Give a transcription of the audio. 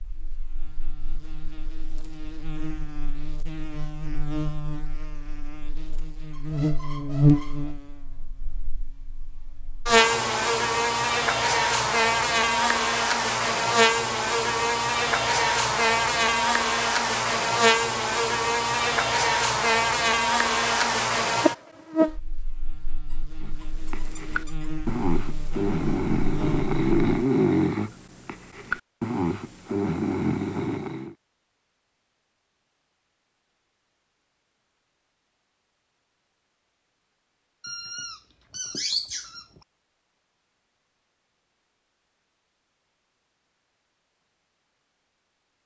(no speech)